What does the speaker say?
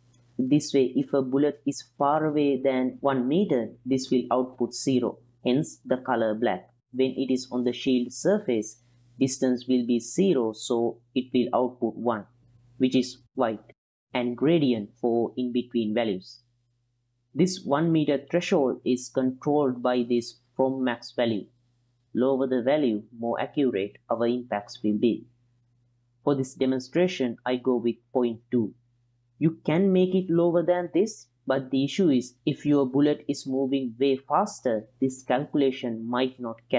This way, if a bullet is far away than 1 meter, this will output 0, hence the color black. When it is on the shield surface, distance will be 0, so it will output 1, which is white, and gradient for in-between values. This 1 meter threshold is controlled by this from max value. Lower the value, more accurate our impacts will be. For this demonstration, I go with 0.2. You can make it lower than this, but the issue is if your bullet is moving way faster, this calculation might not catch.